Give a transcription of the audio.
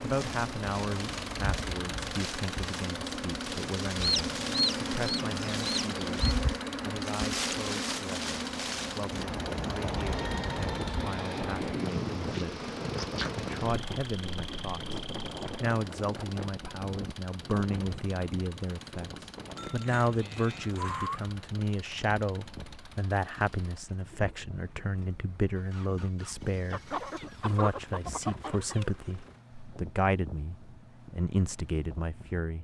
About half an hour afterwards, he attempted again to speak, but was unable. He pressed my hand eagerly, and his eyes closed forever, while the radiating potential smile half played in the lips. I trod heaven in my thoughts, now exulting in my powers, now burning with the idea of their effects. But now that virtue has become to me a shadow, and that happiness and affection are turned into bitter and loathing despair, in what should I seek for sympathy? That guided me and instigated my fury.